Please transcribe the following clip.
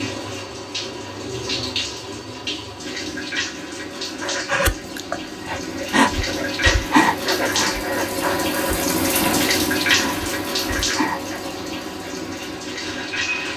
(no speech)